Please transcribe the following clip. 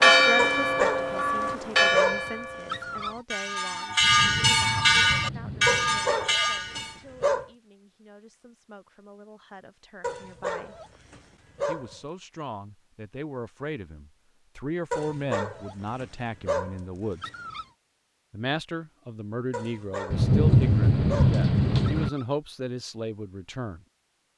spiritual spectacle seemed to take away his senses, and all day long he wandered about, without knowing where he was going, till in the evening he noticed some smoke from a little hut of turf nearby. He was so strong that they were afraid of him. 3 or 4 men would not attack him when in the woods. The master of the murdered Negro was still ignorant of his death. He was in hopes that his slave would return.